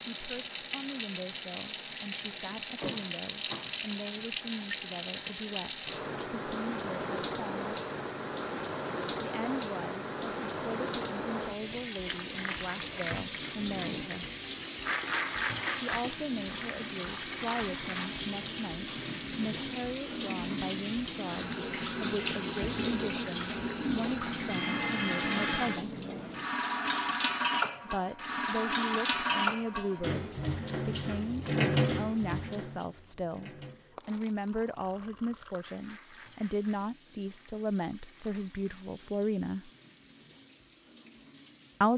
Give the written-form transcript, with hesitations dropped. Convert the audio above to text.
He perched on the windowsill, and she sat at the window, and they were singing together a duet, which could only heard by songs. The end was that he courted the inconsolable lady in the black veil, and married her. He also made her agree to fly with him next night in a chariot drawn by winged gods, of which a great magician, one of his friends, had made him a present. But, though he looked only a bluebird, the king was his own natural self still, and remembered all his misfortunes, and did not cease to lament for his beautiful Florina.